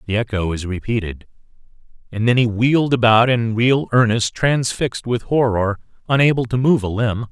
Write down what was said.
The echo is repeated. And then he wheeled about in real earnest, transfixed with horror, unable to move a limb.